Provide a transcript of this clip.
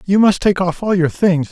You must take off all your things.